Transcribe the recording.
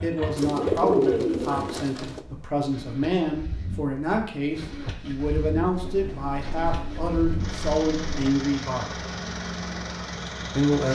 it was not probable absent the presence of man, for in that case he would have announced it by half-uttered, sullen, angry bark.